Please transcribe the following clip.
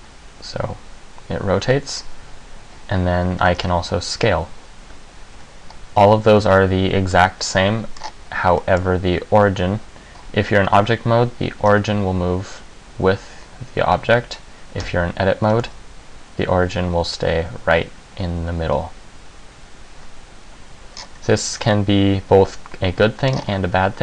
So it rotates, and then I can also scale. All of those are the exact same. However, the origin, if you're in object mode, the origin will move with the object. If you're in edit mode, the origin will stay right in the middle. This can be both a good thing and a bad thing.